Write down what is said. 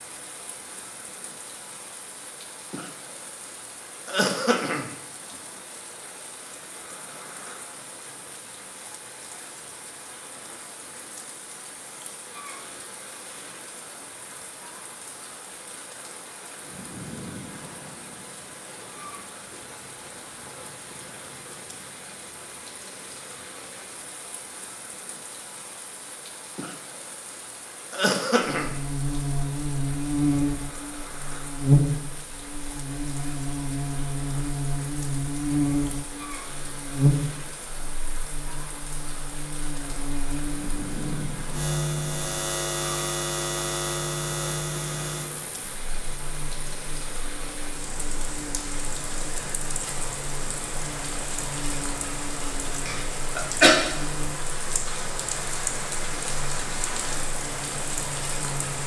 (no speech)